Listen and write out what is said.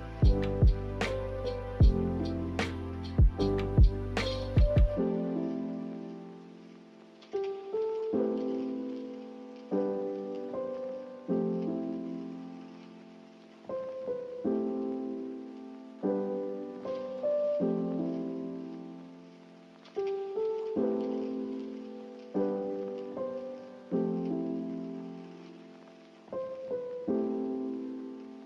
(no speech)